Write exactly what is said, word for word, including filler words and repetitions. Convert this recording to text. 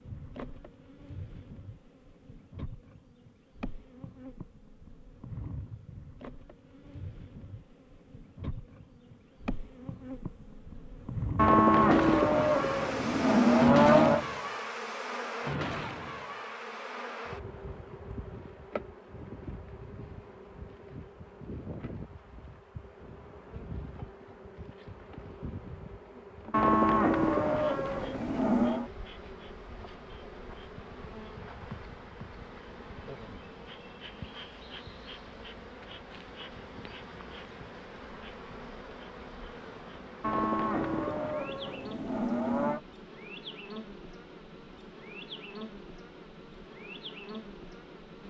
(no speech)